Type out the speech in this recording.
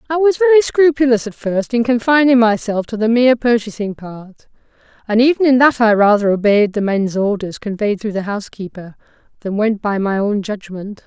I was very scrupulous at first in confining myself to the mere purchasing part, and even in that I rather obeyed the men's orders conveyed through the housekeeper than went by my own judgment.